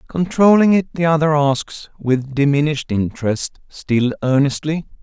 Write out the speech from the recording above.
Controlling it, the other asks, with diminished interest, still earnestly.